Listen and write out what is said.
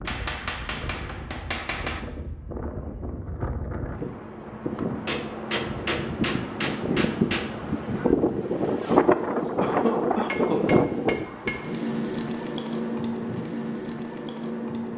(no speech)